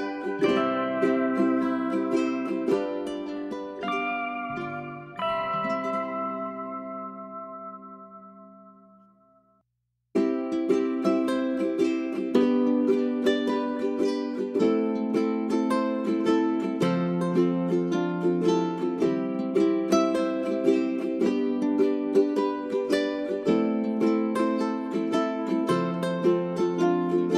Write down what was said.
(no speech)